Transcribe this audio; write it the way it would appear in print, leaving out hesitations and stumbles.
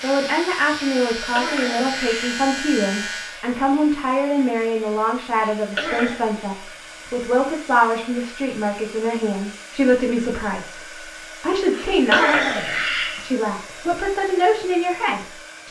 They would end the afternoon with coffee and little cakes in some tea room, and come home tired and merry in the long shadows of the spring sunset, with wilted flowers from the street markets in her hands. She looked at me surprised. I should say not. She laughed. What put such a notion in your head?